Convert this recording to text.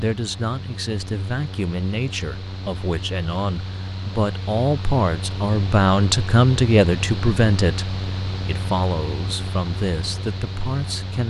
there does not exist a vacuum in nature, of which and on, but all parts are bound to come together to prevent it. It follows from this that the parts cannot